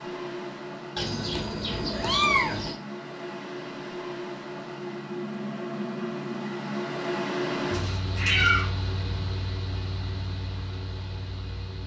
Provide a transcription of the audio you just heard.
(no speech)